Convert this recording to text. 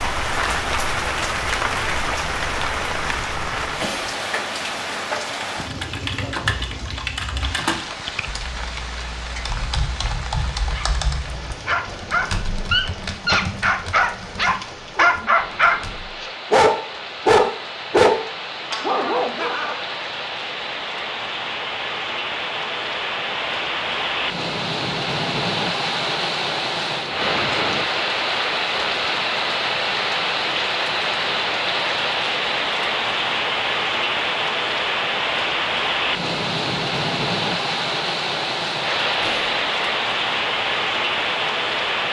(no speech)